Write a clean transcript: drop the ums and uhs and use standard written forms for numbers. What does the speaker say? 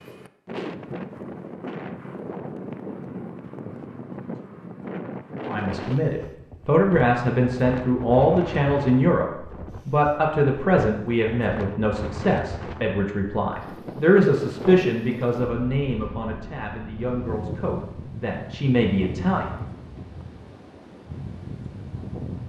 Time is committed. Photographs have been sent through all the channels in Europe, but up to the present we have met with no success, Edwards replied. There is a suspicion because of a name upon a tab in the young girl's coat that she may be Italian.